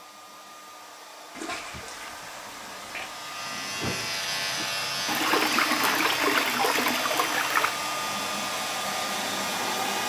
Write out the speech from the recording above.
(no speech)